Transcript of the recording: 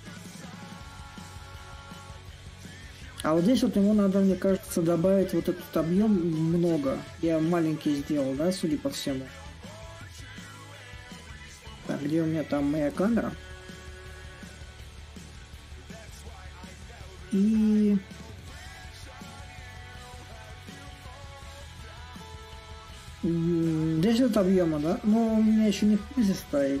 А вот здесь вот ему надо, мне кажется, добавить вот этот объем много. Я маленький сделал, да, судя по всему. Так, где у меня там моя камера? И... Здесь вот объема, да? Но у меня еще не в пользе стоит.